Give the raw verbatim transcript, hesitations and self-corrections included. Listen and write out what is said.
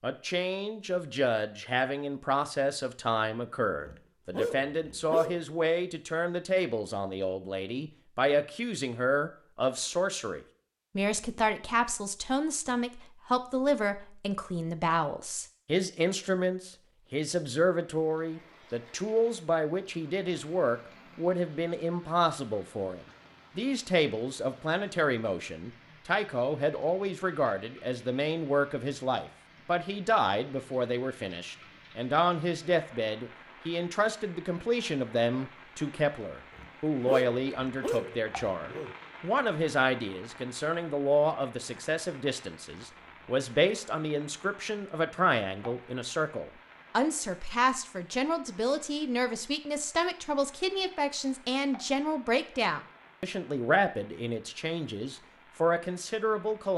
A change of judge having in process of time occurred. The defendant saw his way to turn the tables on the old lady by accusing her of sorcery. Mirror's cathartic capsules tone the stomach, help the liver, and clean the bowels. His instruments, his observatory, the tools by which he did his work would have been impossible for him. These tables of planetary motion Tycho had always regarded as the main work of his life, but he died before they were finished, and on his deathbed he entrusted the completion of them to Kepler, who loyally undertook their charge. One of his ideas concerning the law of the successive distances was based on the inscription of a triangle in a circle. Unsurpassed for general debility, nervous weakness, stomach troubles, kidney infections, and general breakdown. Sufficiently rapid in its changes for a considerable